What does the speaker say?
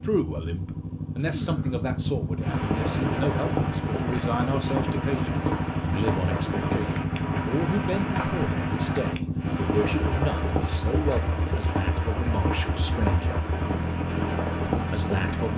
"True, Olympe. Unless something of that sort were to happen, there seems no help for us but to resign ourselves to patience, and live on expectation. For all who bend before him this day, the worship of none is so welcome as that of the martial stranger."